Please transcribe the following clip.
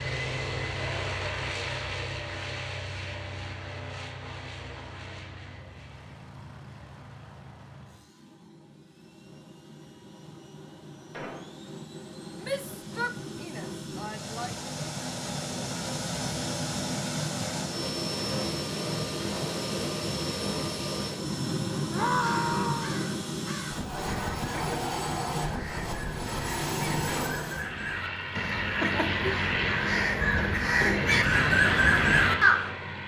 (no speech)